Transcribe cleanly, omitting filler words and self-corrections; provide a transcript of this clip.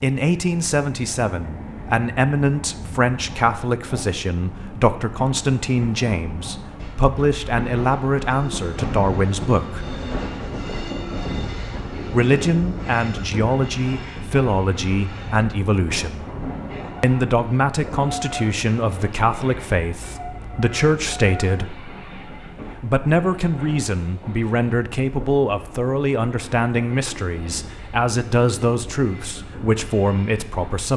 In 1877, an eminent French Catholic physician, Dr. Constantine James, published an elaborate answer to Darwin's book. Religion and Geology, Philology and Evolution. In the dogmatic constitution of the Catholic faith, the Church stated, "But never can reason be rendered capable of thoroughly understanding mysteries as it does those truths which form its proper subject."